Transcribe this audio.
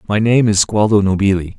My name is Squaldo Nobili.